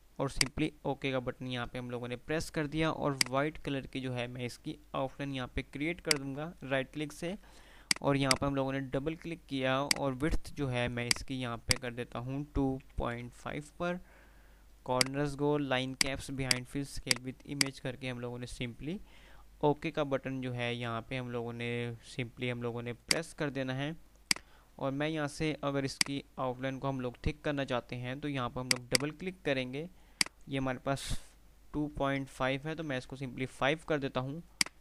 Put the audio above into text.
और simply okay का button यहाँ पे हम लोगों ने प्रेस कर दिया और वाइट कलर की जो है मैं इसकी आउटलाइन यहाँ पे क्रिएट कर दूंगा राइट क्लिक से। और यहाँ पर हम लोगों ने डबल क्लिक किया और विड्थ जो है मैं इसकी यहाँ पे कर देता हूँ 2.5 पर। Corners go, line caps, behind fill, scale with image करके हम लोगों ने सिंपली ओके का बटन जो है यहाँ पे हम लोगों ने प्रेस कर देना है। और मैं यहाँ से अगर इसकी आउटलाइन को हम लोग थिक करना चाहते हैं तो यहाँ पर हम लोग डबल क्लिक करेंगे। ये हमारे पास 2.5 है तो मैं इसको सिंपली 5 कर देता हूँ।